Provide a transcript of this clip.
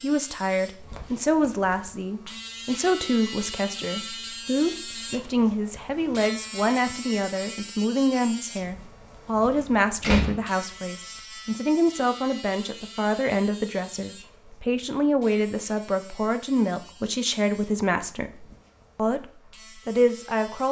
He was tired, and so was Lassie, and so too was Kester, who, lifting his heavy legs one after the other and smoothing down his hair, followed his master into the house place, and sitting himself on a bench at the farther end of the dresser, patiently awaited the supper of porridge and milk which he shared with his master. "What? That is, I have crawled